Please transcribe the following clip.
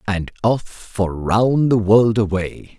and off for round the world away.